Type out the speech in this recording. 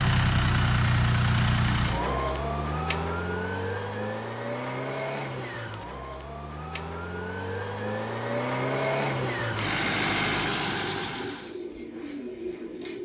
(no speech)